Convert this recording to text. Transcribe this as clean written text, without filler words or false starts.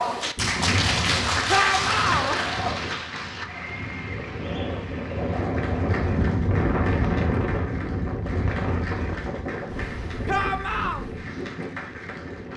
(no speech)